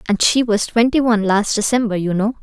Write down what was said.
And she was 21 last December, you know.